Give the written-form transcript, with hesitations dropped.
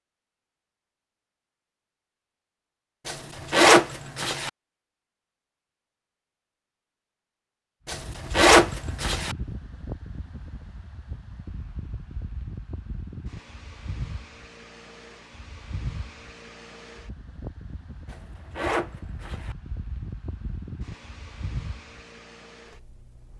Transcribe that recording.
(no speech)